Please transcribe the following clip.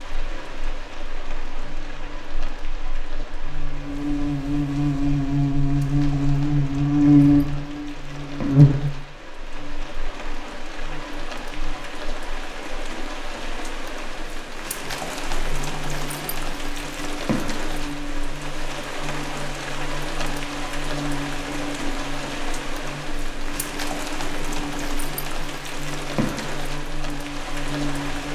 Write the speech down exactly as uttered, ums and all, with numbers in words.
(no speech)